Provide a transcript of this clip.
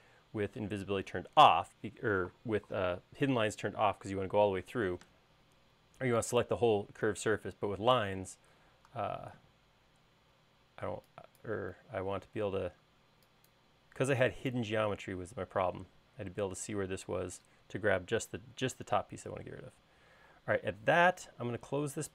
with invisibility turned off, or with hidden lines turned off because you want to go all the way through, or you want to select the whole curved surface. But with lines, I want to be able to, because I had hidden geometry was my problem. I had to be able to see where this was to grab just the top piece I want to get rid of. All right, at that, I'm going to close this